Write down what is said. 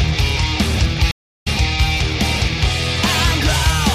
(no speech)